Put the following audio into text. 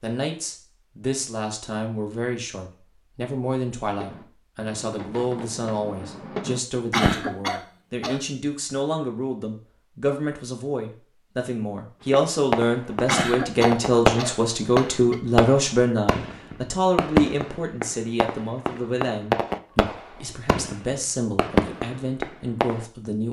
The nights this last time were very short, never more than twilight, and I saw the glow of the sun always, just over the edge of the world. Their ancient dukes no longer ruled them. Government was a void, nothing more. He also learned the best way to get intelligence was to go to La Roche-Bernard, a tolerably important city at the mouth of the Vilaine. Is perhaps the best symbol of the advent and growth of the new